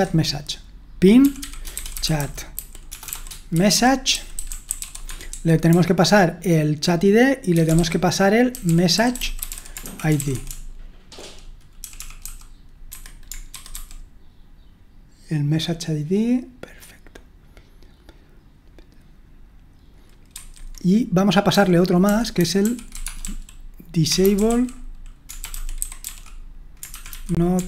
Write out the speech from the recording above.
chat message, pin chat message. Le tenemos que pasar el chat ID y le tenemos que pasar el message ID. El message ID, perfecto. Y vamos a pasarle otro más, que es el disable not